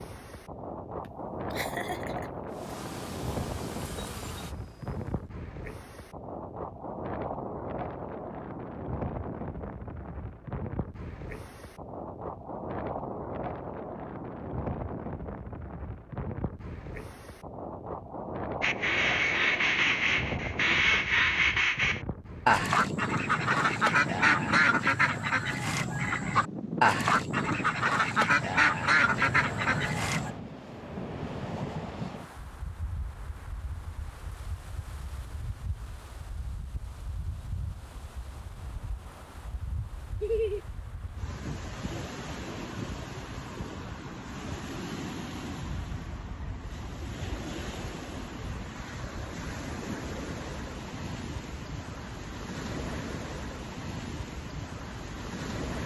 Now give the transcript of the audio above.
(no speech)